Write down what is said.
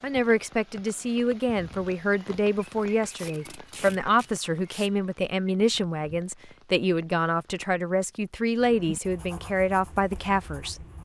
I never expected to see you again, for we heard the day before yesterday from the officer who came in with the ammunition wagons that you had gone off to try to rescue 3 ladies who had been carried off by the Kaffirs.